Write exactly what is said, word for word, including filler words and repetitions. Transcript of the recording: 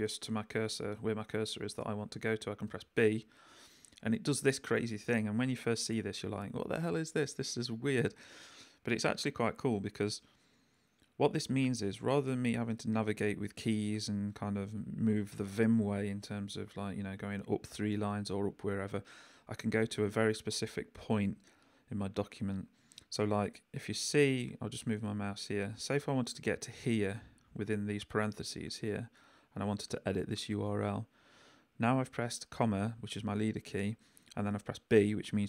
to my cursor, where my cursor is that I want to go to, I can press B, and it does this crazy thing. And when you first see this, you're like, what the hell is this? This is weird. But it's actually quite cool, because what this means is, rather than me having to navigate with keys and kind of move the Vim way in terms of, like, you know, going up three lines or up wherever, I can go to a very specific point in my document. So like, if you see, I'll just move my mouse here. Say if I wanted to get to here within these parentheses here, and I wanted to edit this U R L. Now I've pressed comma, which is my leader key, and then I've pressed B, which means